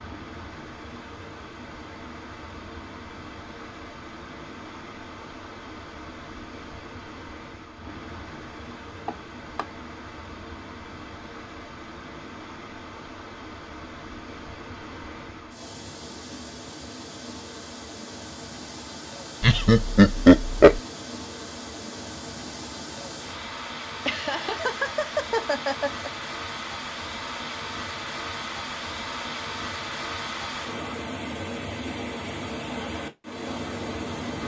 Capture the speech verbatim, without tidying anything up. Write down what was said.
(no speech)